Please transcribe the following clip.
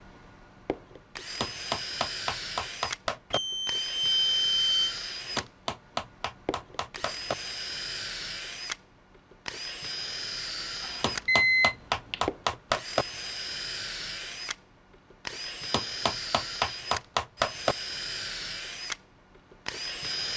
(no speech)